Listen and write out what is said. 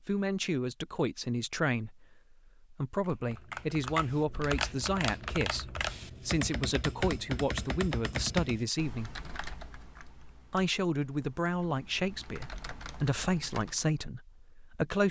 Fu Manchu as dacoits in his train, and probably it is one who operates the Zayat Kiss, since it was a dacoit who watched the window of the study this evening. High-shouldered, with a brow like Shakespeare and a face like Satan, a close